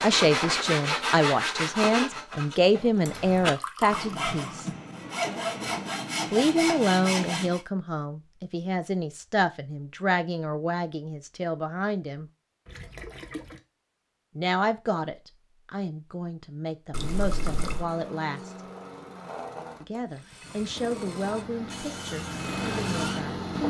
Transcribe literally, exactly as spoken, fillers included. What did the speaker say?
I shaved his chin, I washed his hands, and gave him an air of fatted peace. Leave him alone and he'll come home, if he has any stuff in him dragging or wagging his tail behind him. Now I've got it. I am going to make the most of it while it lasts. Together, and show the well-groomed picture to the